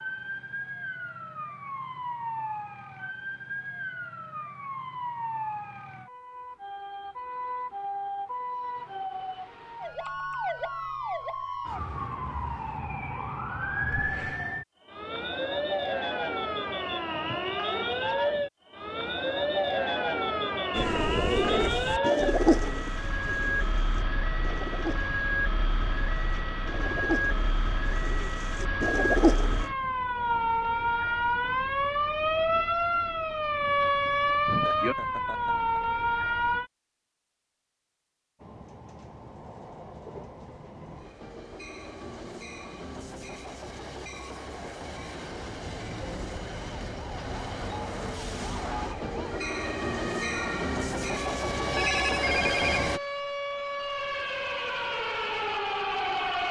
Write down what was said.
(no speech)